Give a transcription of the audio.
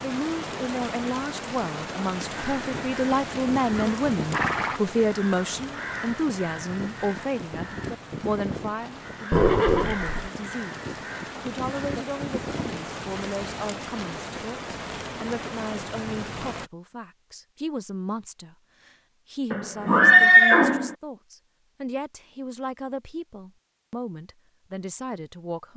They moved in an enlarged world amongst perfectly delightful men and women who feared emotion, enthusiasm, or failure more than fire, war, or mortal disease, who tolerated only the commonest formulas of communist thought and recognized only palpable facts. He was a monster. He himself was thinking monstrous thoughts, and yet he was like other people. Moment, then decided to walk home.